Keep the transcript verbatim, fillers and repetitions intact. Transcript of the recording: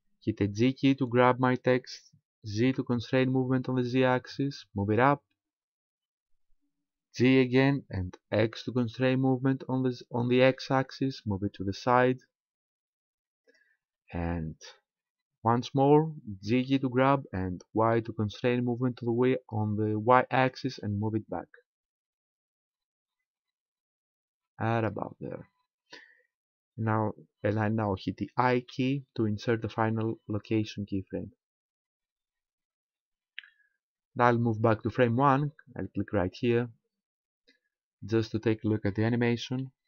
hit the G key to grab my text, Z to constrain movement on the Z axis, move it up, G again, and X to constrain movement on the, on the X axis, move it to the side, and once more, G key to grab and Y to constrain movement to the way on the Y axis and move it back. At about there. Now, and I now hit the I key to insert the final location keyframe. Now I'll move back to frame one. I'll click right here just to take a look at the animation.